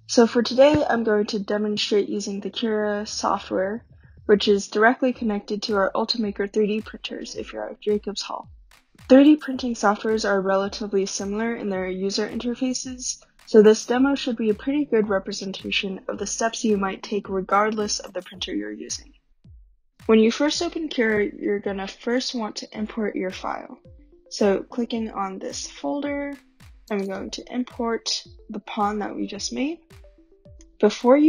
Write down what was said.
So for today, I'm going to demonstrate using the Cura software, which is directly connected to our Ultimaker 3D printers if you're at Jacobs Hall. 3D printing softwares are relatively similar in their user interfaces, so this demo should be a pretty good representation of the steps you might take regardless of the printer you're using. When you first open Cura, you're going to first want to import your file. So clicking on this folder, I'm going to import the pawn that we just made. Before you